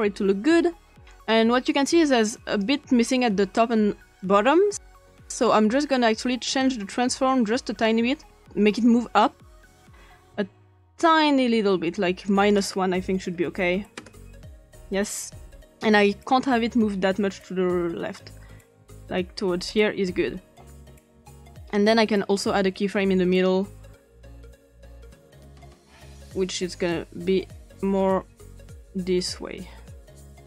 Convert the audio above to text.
for it to look good. And what you can see is there's a bit missing at the top and bottom. So I'm just gonna actually change the transform just a tiny bit, make it move up a tiny little bit, like -1 I think should be okay. Yes. And I can't have it move that much to the left. Like towards here is good. And then I can also add a keyframe in the middle, which is gonna be more this way.